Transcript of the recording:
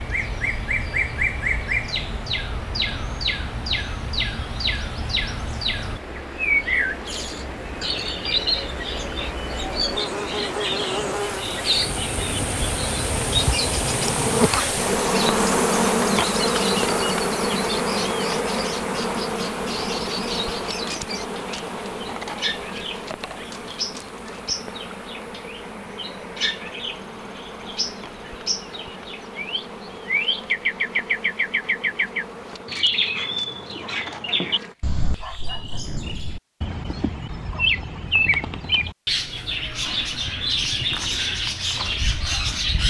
(no speech)